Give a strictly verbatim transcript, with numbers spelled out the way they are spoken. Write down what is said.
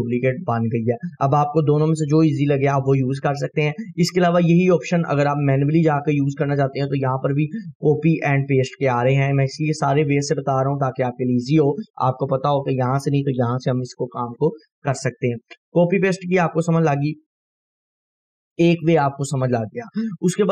Duplicate बन गई है। अब आपको दोनों में से जो इजी लगे आप वो यूज कर सकते हैं। इसके अलावा यही ऑप्शन अगर आप मैन्युअली जाकर यूज करना चाहते हैं तो यहाँ पर भी कॉपी एंड पेस्ट के आ रहे हैं। मैं इसलिए सारे वे से बता रहा हूँ ताकि आपके लिए इजी हो, आपको पता हो कि यहाँ से नहीं तो यहाँ से हम इसको काम को कर सकते हैं। कॉपी पेस्ट की आपको समझ लगी, एक वे आपको समझ आ गया। उसके बाद